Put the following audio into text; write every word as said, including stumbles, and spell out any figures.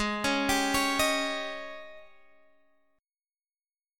(no speech)